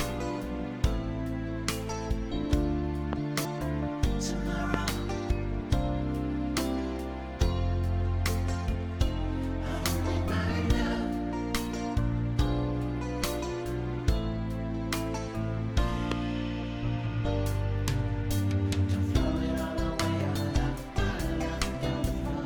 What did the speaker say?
(no speech)